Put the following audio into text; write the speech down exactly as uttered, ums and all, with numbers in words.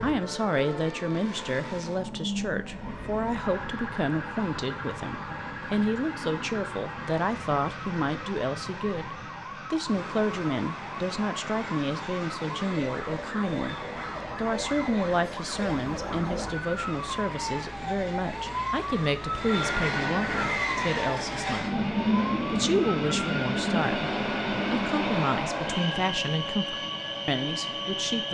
I am sorry that your minister has left his church, for I hope to become acquainted with him, and he looked so cheerful that I thought he might do Elsie good. This new clergyman does not strike me as being so genial or kindly, though I certainly like his sermons and his devotional services very much. I can make to please Peggy Walker, said Elsie smiling, but you will wish for more style, a compromise between fashion and comfort, which she